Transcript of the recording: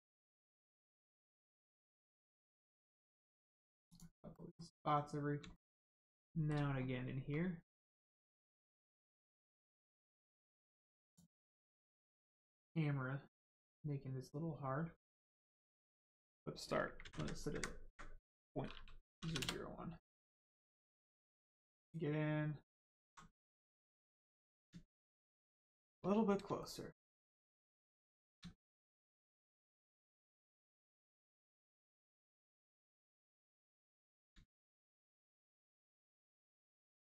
A couple of spots every now and again in here. Camera making this a little hard. Let's start. Let's set it at 0.001. Get in a little bit closer.